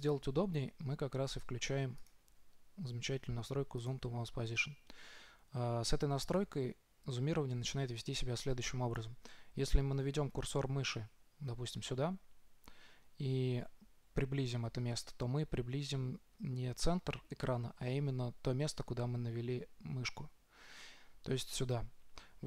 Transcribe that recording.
сделать удобнее, мы как раз и включаем замечательную настройку Zoom to Mouse Position. С этой настройкой зумирование начинает вести себя следующим образом. Если мы наведем курсор мыши, допустим, сюда, и приблизим это место, то мы приблизим не центр экрана, а именно то место, куда мы навели мышку. То есть сюда.